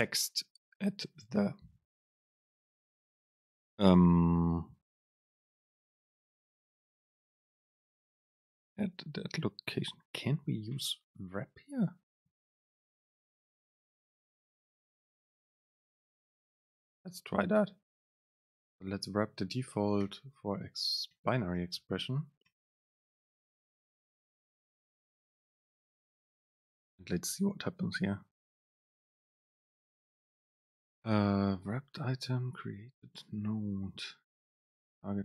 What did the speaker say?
text at the at that location. Can we use wrap here? Let's try that. Let's wrap the default for binary expression. And let's see what happens here. Wrapped item created node.